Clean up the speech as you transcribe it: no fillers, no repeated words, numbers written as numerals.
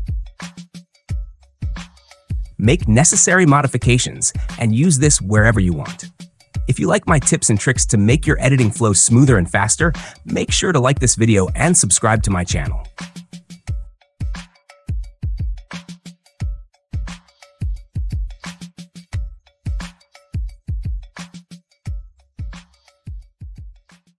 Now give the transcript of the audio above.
Make necessary modifications and use this wherever you want. If you like my tips and tricks to make your editing flow smoother and faster, make sure to like this video and subscribe to my channel.